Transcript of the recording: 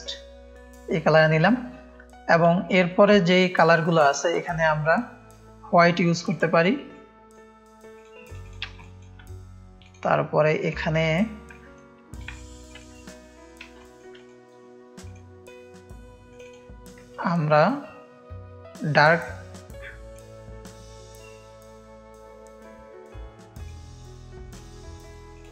এই কালারে নিলাম এবং এরপরে যে কালারগুলো আছে এখানে আমরা হোয়াইট ইউজ করতে পারি, তারপরে এখানে আমরা ডার্ক